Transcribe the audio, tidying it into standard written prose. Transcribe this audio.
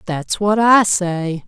That's what I say.